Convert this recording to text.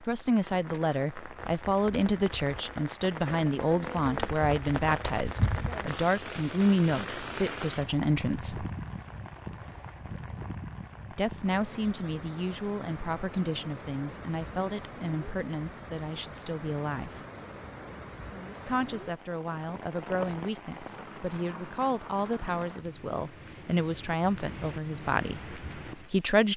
Thrusting aside the letter, I followed into the church and stood behind the old font where I had been baptized, a dark and gloomy nook fit for such an entrance. Death now seemed to me the usual and proper condition of things, and I felt it an impertinence that I should still be alive. Conscious after a while of a growing weakness, but he had recalled all the powers of his will, and it was triumphant over his body. He trudged